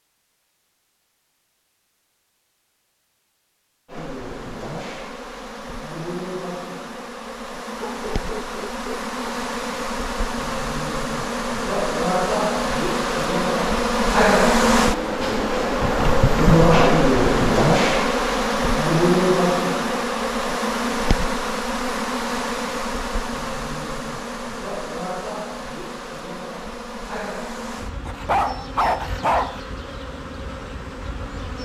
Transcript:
(no speech)